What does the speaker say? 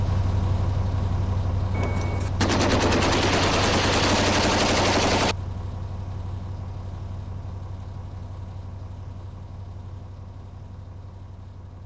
(no speech)